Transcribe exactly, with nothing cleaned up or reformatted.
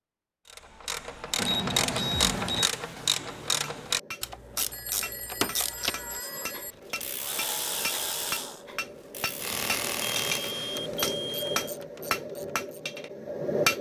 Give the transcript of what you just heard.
(no speech)